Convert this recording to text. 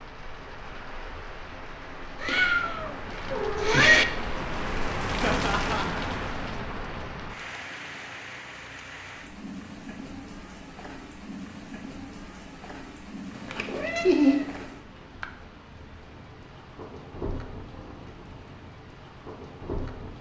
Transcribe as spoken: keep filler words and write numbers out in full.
(no speech)